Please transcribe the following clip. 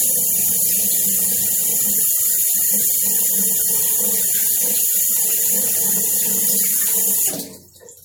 (no speech)